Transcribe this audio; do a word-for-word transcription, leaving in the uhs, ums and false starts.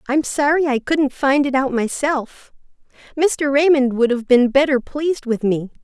I'm sorry I couldn't find it out myself. Mister Raymond would have been better pleased with me.